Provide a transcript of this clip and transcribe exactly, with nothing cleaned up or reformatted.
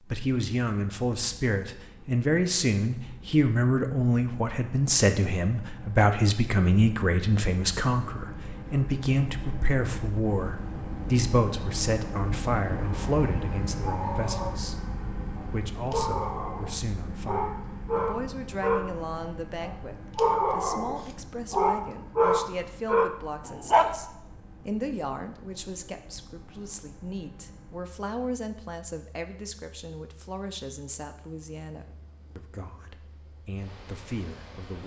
But he was young and full of spirit, and very soon he remembered only what had been said to him about his becoming a great and famous conqueror, and began to prepare for war. These boats were set on fire and floated against the Roman vessels, which also were soon on fire. The boys were dragging along the banquet the small express wagon which they had filled with blocks and sticks. In the yard, which was kept scrupulously neat, were flowers and plants of every description which flourishes in South Louisiana. Of God and the fear of the